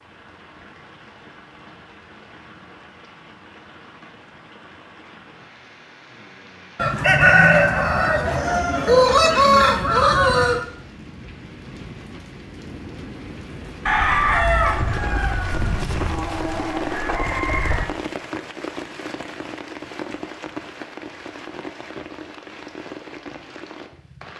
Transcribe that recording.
(no speech)